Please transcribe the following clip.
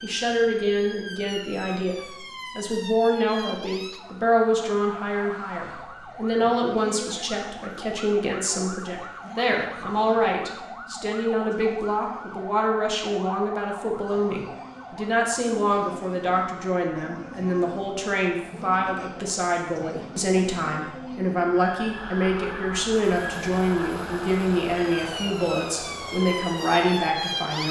He shuddered again and again at the idea. As with Bourne now helping, the barrel was drawn higher and higher, and then all at once was checked by catching against some projectile. There, I'm all right, standing on a big block with the water rushing along about a foot below me. It did not seem long before the doctor joined them, and then the whole train filed up the side gully. It's any time, and if I'm lucky, I may get here soon enough to join you in giving the enemy a few bullets when they come riding back to find me.